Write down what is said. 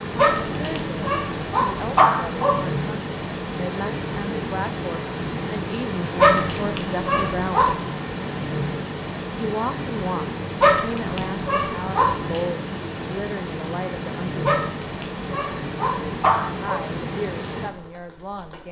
The elder brother wore costumes, midnight and his black horse, and Idun wore his horse dusty brown. He walked and walked, and came at last to a palace of gold, glittering in the light of the underworld. High, the beard 7 yards long began